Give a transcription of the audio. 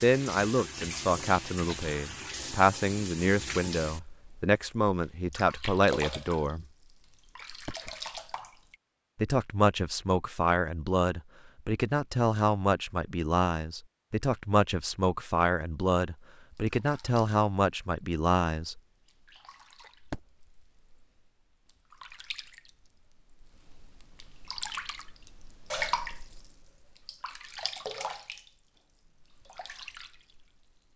Then I looked and saw Captain Littlepage passing the nearest window. The next moment he tapped politely at the door. They talked much of smoke, fire, and blood, but he could not tell how much might be lies. They talked much of smoke, fire, and blood, but he could not tell how much might be lies.